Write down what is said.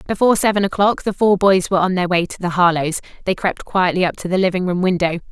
Before 7 o'clock, the four boys were on their way to the Harlows. They crept quietly up to the living room window.